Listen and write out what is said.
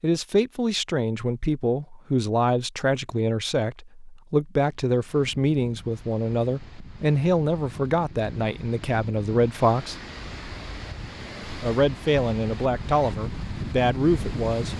It is fatefully strange when people, whose lives tragically intersect, look back to their first meetings with one another, and Hale never forgot that night in the cabin of the Red Fox. A red Phelan and a black Tolliver, bad roof it was,